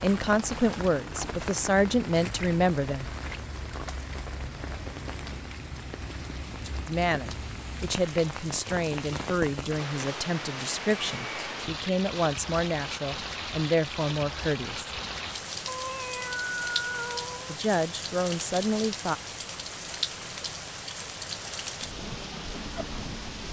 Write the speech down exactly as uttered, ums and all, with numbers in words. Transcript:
inconsequent words, but the sergeant meant to remember them. The manner, which had been constrained and hurried during his attempted description, became at once more natural and therefore more courteous. The judge, grown suddenly thoughtful,